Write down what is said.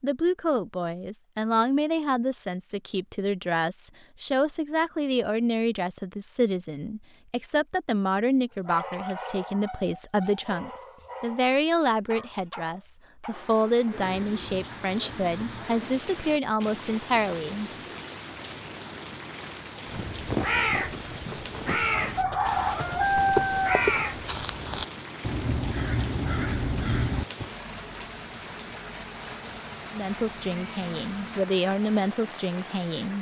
The Blue Coat Boys, and long may they have the sense to keep to their dress, show us exactly the ordinary dress of the citizen, except that the modern knickerbocker has taken the place of the trunks. The very elaborate headdress, the folded diamond-shaped French hood, has disappeared almost entirely. Ornamental strings hanging,